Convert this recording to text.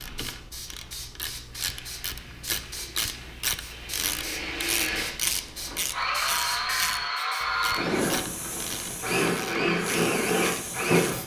(no speech)